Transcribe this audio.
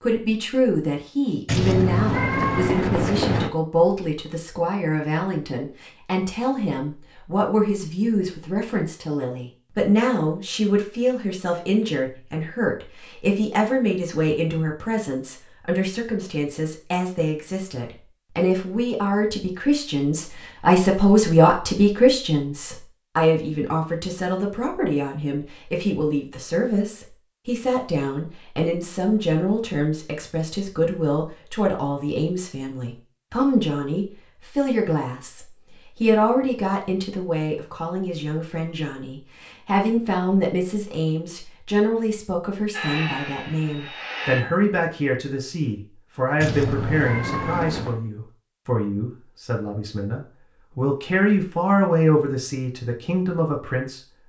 Could it be true that he, even now, was in a position to go boldly to the Squire of Allington, and tell him what were his views with reference to Lily? But now she would feel herself injured and hurt if he ever made his way into her presence under circumstances as they existed. And if we are to be Christians, I suppose we ought to be Christians. I have even offered to settle the property on him if he will leave the service." He sat down, and in some general terms expressed his goodwill toward all the Eames family. "Come, Johnny, fill your glass." He had already got into the way of calling his young friend Johnny, having found that Mrs. Eames generally spoke of her son by that name. "Then hurry back here to the sea, for I have been preparing a surprise for you." "For you," said Labismena, "will carry you far away over the sea to the kingdom of a prince